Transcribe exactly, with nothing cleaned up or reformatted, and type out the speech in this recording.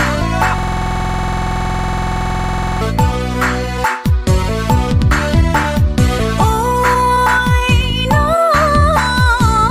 (no speech)